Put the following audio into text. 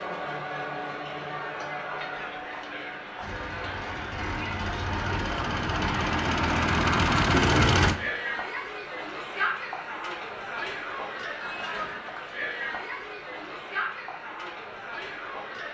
(no speech)